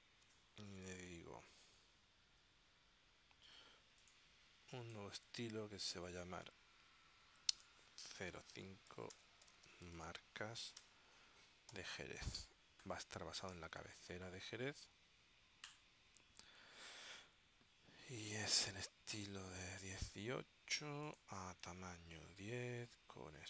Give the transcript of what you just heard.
y le digo un nuevo estilo que se va a llamar 05 marcas de Jerez. Va a estar basado en la cabecera de Jerez y es el estilo de 18 a tamaño 10 con